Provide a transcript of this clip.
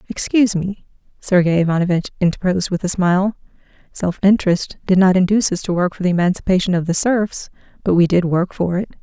"Excuse me," Sergei Ivanovich interposed with a smile. "Self-interest did not induce us to work for the emancipation of the serfs, but we did work for it.